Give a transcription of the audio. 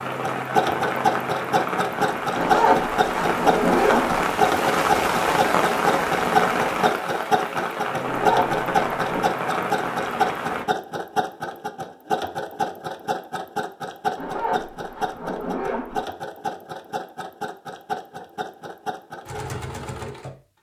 (no speech)